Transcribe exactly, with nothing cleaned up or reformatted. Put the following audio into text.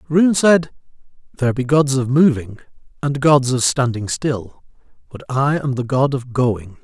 Rune said, "There be gods of moving, and gods of standing still, but I am the god of going."